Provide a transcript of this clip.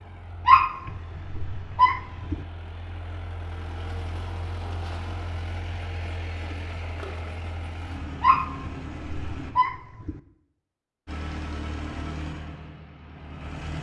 (no speech)